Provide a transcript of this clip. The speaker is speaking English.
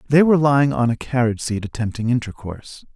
They were lying on a carriage seat attempting intercourse.